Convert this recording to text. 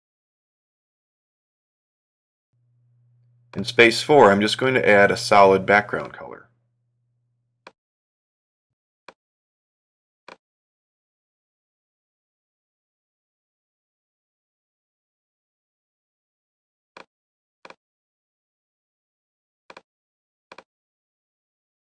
In space 4, I'm just going to add a solid background color.